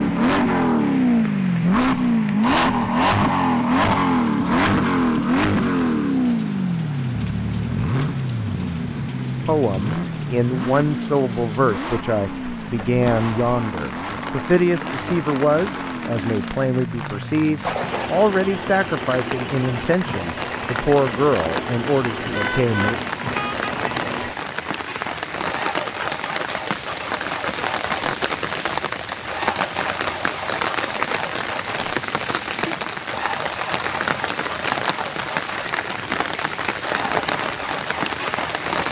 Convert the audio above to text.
Poem in one-syllable verse, which I began yonder. Perfidious deceiver was, as may plainly be perceived, already sacrificing in intention the poor girl in order to obtain the